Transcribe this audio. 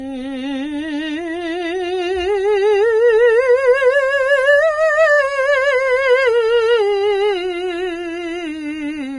(no speech)